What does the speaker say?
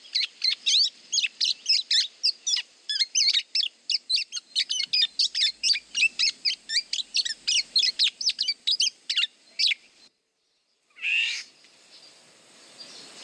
(no speech)